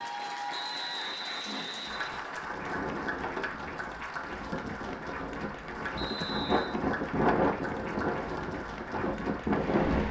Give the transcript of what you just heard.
(no speech)